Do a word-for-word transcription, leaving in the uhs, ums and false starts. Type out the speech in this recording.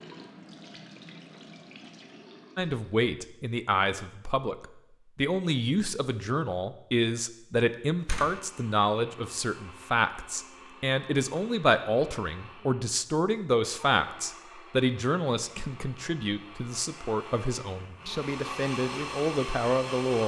Kind of weight in the eyes of the public. The only use of a journal is that it imparts the knowledge of certain facts, and it is only by altering or distorting those facts that a journalist can contribute to the support of his own. Shall be defended with all the power of the law.